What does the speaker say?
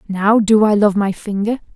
Now do I love my finger?